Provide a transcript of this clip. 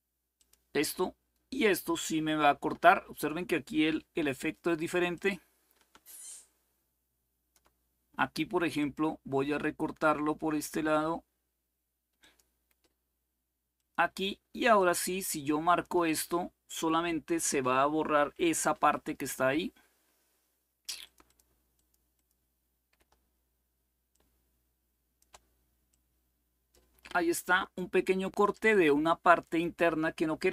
esto y esto sí me va a cortar. Observen que aquí el efecto es diferente. Aquí, por ejemplo, voy a recortarlo por este lado. Aquí, y ahora sí, si yo marco esto, solamente se va a borrar esa parte que está ahí. Ahí está un pequeño corte de una parte interna que no queremos.